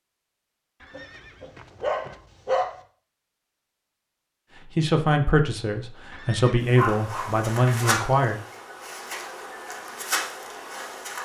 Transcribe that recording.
He shall find purchasers, and shall be able, by the money he acquired,